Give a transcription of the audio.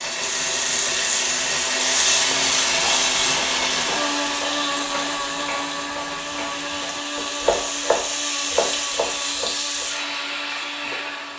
(no speech)